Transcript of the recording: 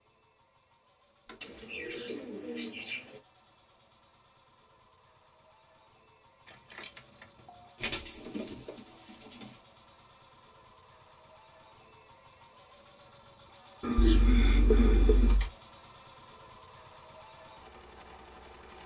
(no speech)